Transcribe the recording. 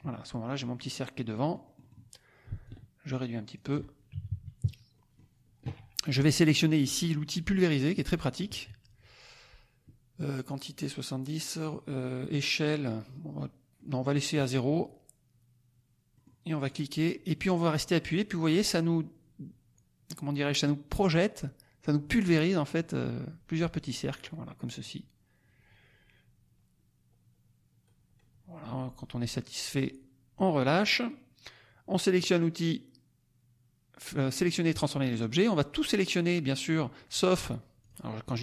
Voilà, à ce moment-là, j'ai mon petit cercle qui est devant. Je réduis un petit peu. Je vais sélectionner ici l'outil pulvériser qui est très pratique. Quantité 70, échelle, on va laisser à 0. Et on va cliquer, et puis on va rester appuyé. Puis vous voyez, ça nous, comment dirais-je, ça nous projette, ça nous pulvérise en fait plusieurs petits cercles, voilà, comme ceci. Voilà, quand on est satisfait, on relâche. On sélectionne l'outil sélectionner et transformer les objets. On va tout sélectionner, bien sûr, sauf, alors quand je